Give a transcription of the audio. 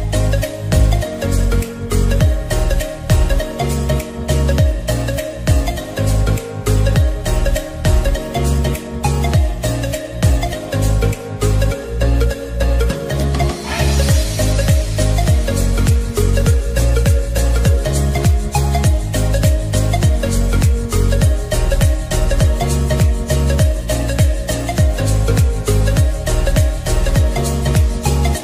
(no speech)